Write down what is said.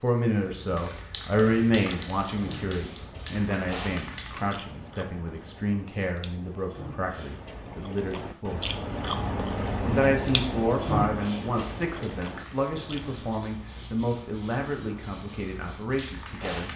For a minute or so, I remained watching the curate, and then I advanced, crouching and stepping with extreme care among the broken crockery that littered the floor. And then I have seen 4, 5, and once 6 of them sluggishly performing the most elaborately complicated operations together